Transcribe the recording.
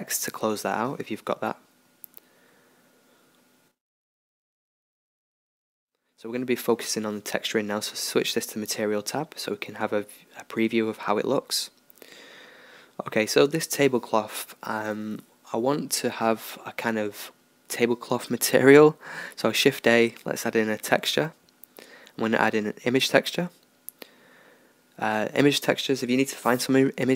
X to close that out if you've got that. So we're going to be focusing on the texturing now, so switch this to Material tab so we can have a preview of how it looks. Okay, so this tablecloth, I want to have a kind of tablecloth material, so Shift A, let's add in a texture. I'm going to add in an image texture. Image textures, if you need to find some image